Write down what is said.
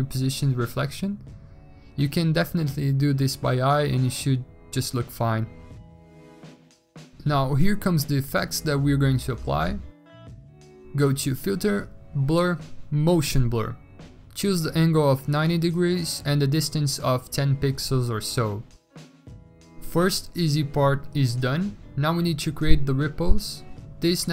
positioned reflection. You can definitely do this by eye and you should just look fine. Now here comes the effects that we're going to apply. Go to Filter, Blur, Motion Blur. Choose the angle of 90 degrees and the distance of 10 pixels or so. First easy part is done. Now we need to create the ripples. This